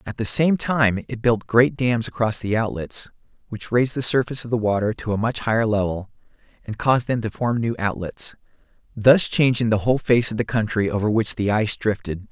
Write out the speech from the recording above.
At the same time, it built great dams across the outlets, which raised the surface of the water to a much higher level and caused them to form new outlets, thus changing the whole face of the country over which the ice drifted.